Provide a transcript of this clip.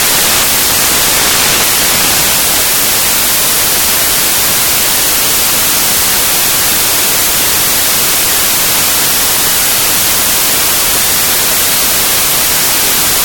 (no speech)